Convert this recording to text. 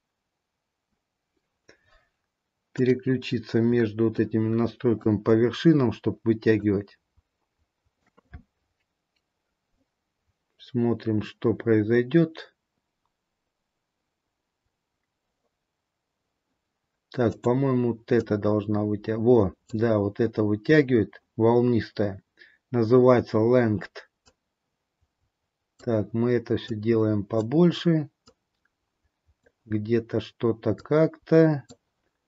переключиться между вот этими настройками по вершинам, чтобы вытягивать. Смотрим, что произойдет. Так, по-моему, вот это должна вытягивать. Во, да, вот это вытягивает, волнистая. Называется length. Так, мы это все делаем побольше. Где-то что-то как-то.